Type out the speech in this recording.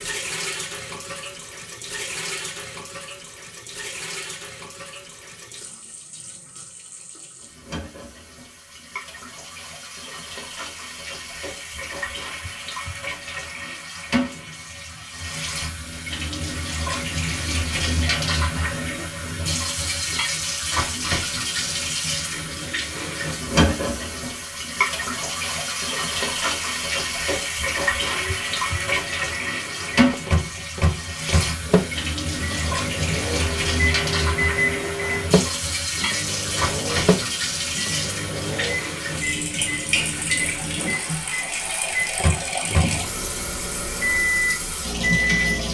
(no speech)